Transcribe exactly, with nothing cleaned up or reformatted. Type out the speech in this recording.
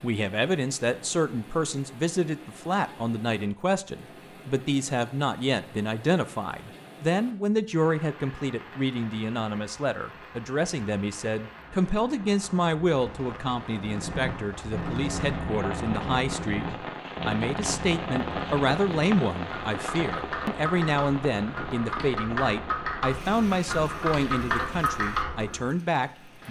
We have evidence that certain persons visited the flat on the night in question, but these have not yet been identified. Then, when the jury had completed reading the anonymous letter, addressing them, he said, "Compelled against my will to accompany the inspector to the police headquarters in the High Street, I made a statement, a rather lame one, I fear. Every now and then, in the fading light, I found myself going into the country. I turned back,